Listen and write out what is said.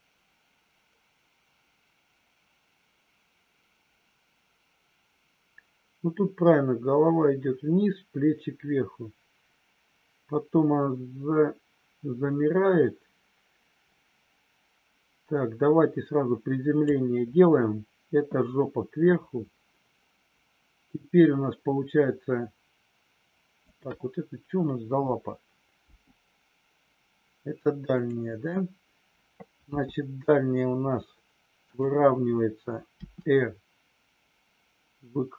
Вот тут правильно, голова идет вниз, плечи кверху. Потом она замирает. Так, давайте сразу приземление делаем. Это жопа кверху. Теперь у нас получается... Так, вот это что у нас за лапа? Это дальняя, да? Значит, дальняя у нас выравнивается R.